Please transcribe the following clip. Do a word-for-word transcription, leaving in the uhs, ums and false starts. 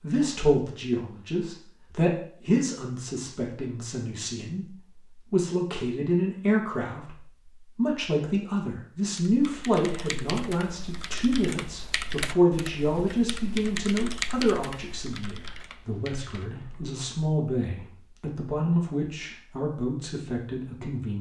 This told the geologist that his unsuspecting Sanusian was located in an aircraft, much like the other. This new flight had not lasted two minutes before the geologist began to note other objects in the air. The westward was a small bay, at the bottom of which our boats effected a convenient